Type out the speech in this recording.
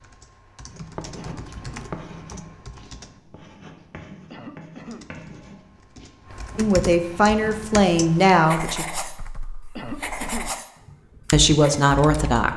With a finer flame now that she was not Orthodox.